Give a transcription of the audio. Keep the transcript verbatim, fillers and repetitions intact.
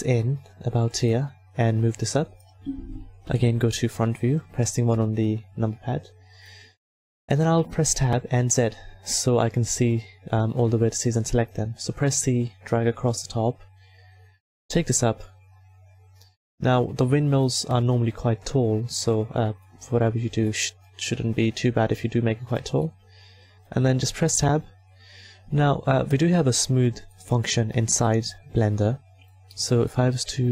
in about here and move this up. Again, go to front view, pressing one on the number pad, and then I'll press tab and Z so I can see um, all the vertices and select them. So press C, drag across the top, take this up. Now the windmills are normally quite tall, so uh, whatever you do sh shouldn't be too bad if you do make it quite tall. And then just press tab. Now uh, we do have a smooth function inside Blender, so if I was to